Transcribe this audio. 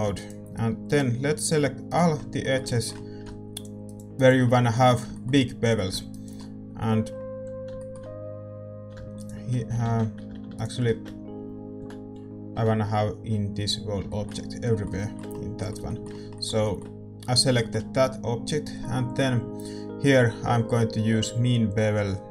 and then let's select all the edges where you wanna have big bevels. And actually I wanna have in this whole object everywhere in that one. So I selected that object, and then here I'm going to use mean bevel